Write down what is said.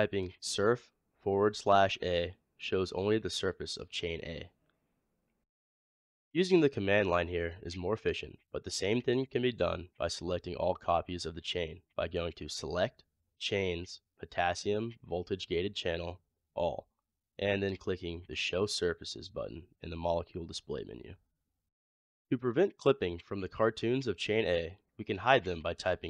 Typing surf/A shows only the surface of chain A. Using the command line here is more efficient, but the same thing can be done by selecting all copies of the chain by going to Select, Chains, Potassium Voltage Gated Channel, All, and then clicking the Show Surfaces button in the molecule display menu. To prevent clipping from the cartoons of chain A, we can hide them by typing